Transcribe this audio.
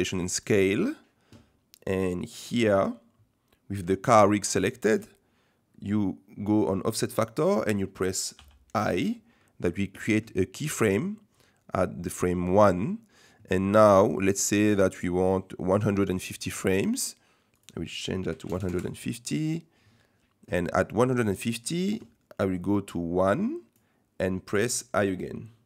in scale, and here with the car rig selected, you go on offset factor and you press I, that we create a keyframe at the frame 1. And now let's say that we want 150 frames. We change that to 150. And at 150, I will go to 1 and press I again.